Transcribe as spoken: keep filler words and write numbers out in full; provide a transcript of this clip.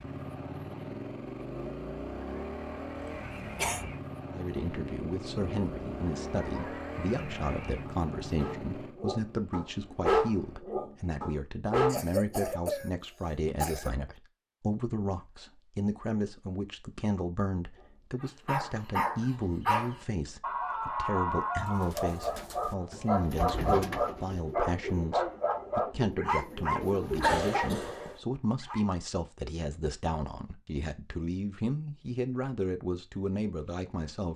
Interview with Sir Henry in his study, the upshot of their conversation was that the breach is quite healed, and that we are to dine at Merripit House next Friday as a sign of it. Over the rocks, in the crevice on which the candle burned, there was thrust out an evil yellow face, a terrible animal face, all seamed and spread with vile passions. It can't object to my worldly position, so it must be myself that he has this down on. He had to leave him, he had rather it was to a neighbour like myself,